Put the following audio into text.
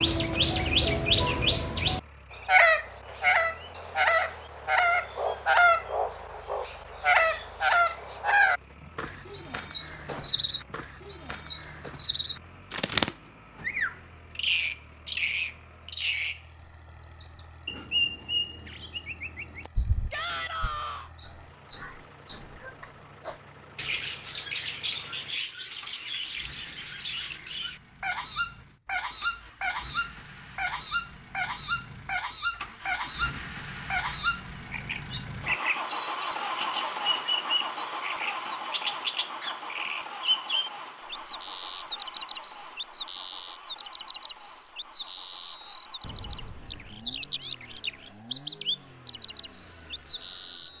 (no speech)